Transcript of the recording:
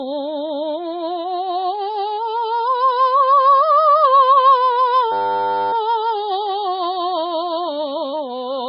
(no speech)